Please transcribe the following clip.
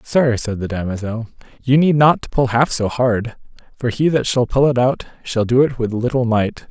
"Sir," said the damoiselle, "you need not to pull half so hard, for he that shall pull it out shall do it with little might.